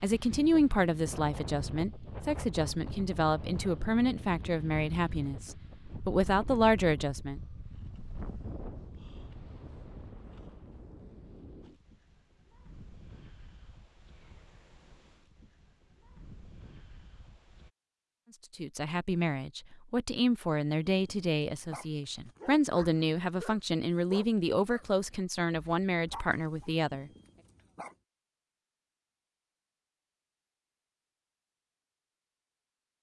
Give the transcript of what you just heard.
As a continuing part of this life adjustment, sex adjustment can develop into a permanent factor of married happiness, but without the larger adjustment. Constitutes a happy marriage, what to aim for in their day-to-day association. Friends old and new have a function in relieving the over-close concern of one marriage partner with the other.